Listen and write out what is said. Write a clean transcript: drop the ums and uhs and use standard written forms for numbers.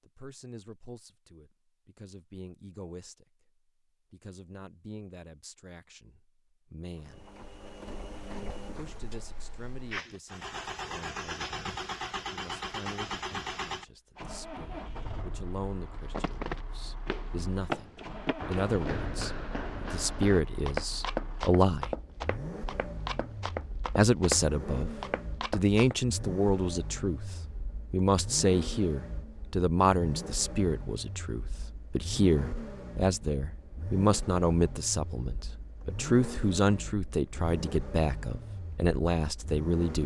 The person is repulsive to it because of being egoistic, because of not being that abstraction, man. Pushed to this extremity of disinterested one-heartedness, we must finally become conscious that the spirit, which alone the Christian knows, is nothing. In other words, the spirit is a lie. As it was said above, to the ancients the world was a truth. We must say here, to the moderns the spirit was a truth. But here, as there, we must not omit the supplement, a truth whose untruth they tried to get back of, and at last they really do.